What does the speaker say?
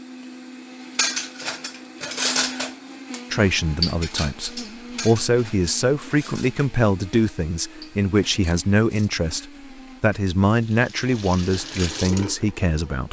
than other types. Also, he is so frequently compelled to do things in which he has no interest that his mind naturally wanders to the things he cares about.